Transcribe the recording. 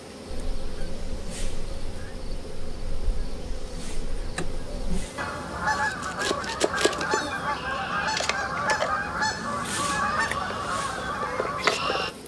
(no speech)